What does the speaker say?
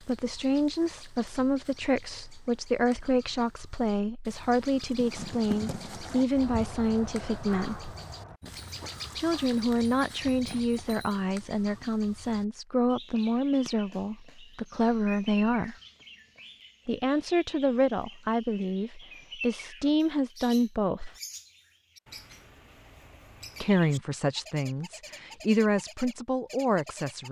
But the strangeness of some of the tricks which the earthquake shocks play is hardly to be explained even by scientific men. Children who are not trained to use their eyes and their common sense grow up the more miserable, the cleverer they are. The answer to the riddle, I believe, is steam has done both. Caring for such things, either as principal or accessory,